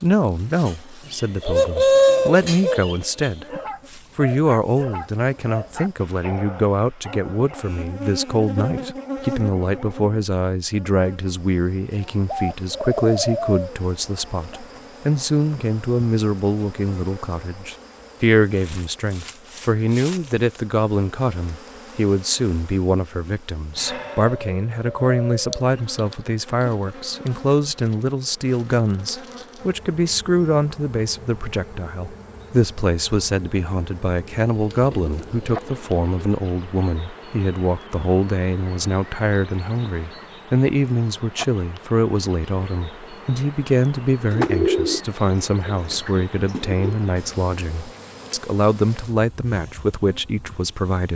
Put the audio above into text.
"No, no," said the pilgrim, "let me go instead, for you are old, and I cannot think of letting you go out to get wood for me this cold night." Keeping the light before his eyes, he dragged his weary, aching feet as quickly as he could towards the spot, and soon came to a miserable looking little cottage. Fear gave him strength, for he knew that if the goblin caught him, he would soon be one of her victims. Barbicane had accordingly supplied himself with these fireworks, enclosed in little steel guns, which could be screwed on to the base of the projectile. This place was said to be haunted by a cannibal goblin who took the form of an old woman. He had walked the whole day and was now tired and hungry, and the evenings were chilly, for it was late autumn, and he began to be very anxious to find some house where he could obtain a night's lodging. Allowed them to light the match with which each was provided.